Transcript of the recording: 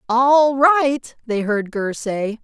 "All right," they heard Gur say.